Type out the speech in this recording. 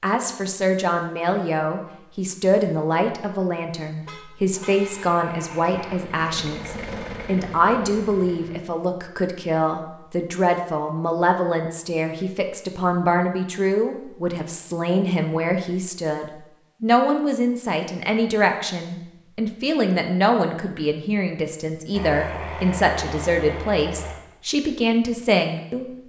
As for Sir John Malyoe, he stood in the light of a lantern, his face gone as white as ashes. And I do believe if a look could kill, the dreadful, malevolent stare he fixed upon Barnaby True would have slain him where he stood. No one was in sight in any direction, and feeling that no one could be in hearing distance either, in such a deserted place, she began to sing.